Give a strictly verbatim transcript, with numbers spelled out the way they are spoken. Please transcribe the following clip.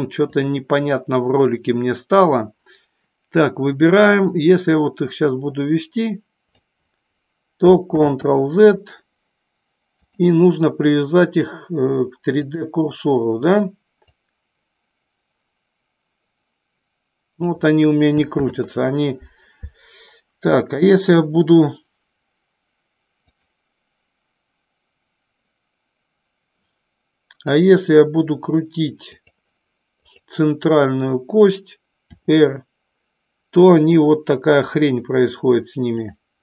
Что-то непонятно в ролике мне стало. Так, выбираем. Если я вот их сейчас буду ввести, то контрол зет. И нужно привязать их к три дэ курсору, да? Вот они у меня не крутятся. Они... Так, а если я буду... А если я буду крутить центральную кость R, то они вот такая хрень происходит с ними.